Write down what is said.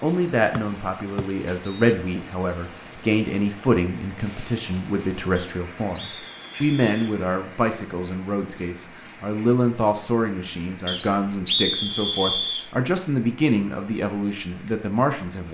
Only that known popularly as the red wheat, however, gained any footing in competition with the terrestrial forms. We men, with our bicycles and road skates, our Lilienthal soaring machines, our guns and sticks and so forth, are just in the beginning of the evolution that the Martians have